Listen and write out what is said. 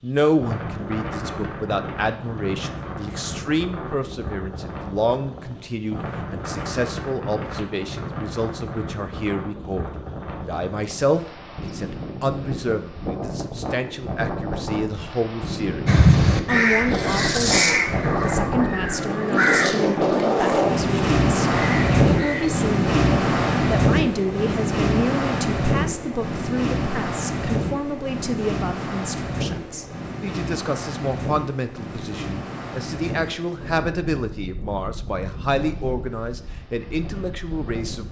No one can read this book without admiration for the extreme perseverance and the long continued and successful observation, the results of which are here recorded, and I myself consent unreservedly to the substantial accuracy of the whole series. On one awful day, the second master announced to Lord Bethel's readers, "It will be seen, then, that my duty has been merely to pass the book through the press conformably to the above instructions." We need to discuss this more fundamental position as to the actual habitability of Mars by a highly organized and intellectual race of